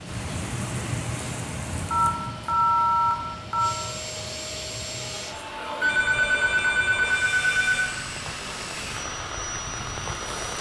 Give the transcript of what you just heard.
(no speech)